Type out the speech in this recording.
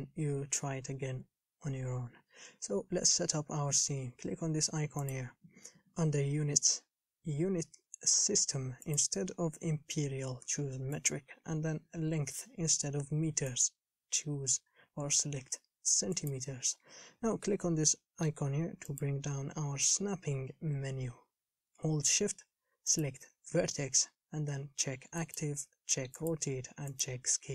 you try it again on your own. So let's set up our scene. Click on this icon here under unit system. Instead of imperial, choose metric, and then length instead of meters, choose or select centimeters. Now click on this icon here to bring down our snapping menu. Hold shift, select vertex, and then check active, check rotate, and check scale.